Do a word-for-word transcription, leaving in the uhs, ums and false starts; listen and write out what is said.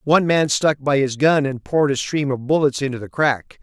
One man stuck by his gun and poured a stream of bullets into the crack.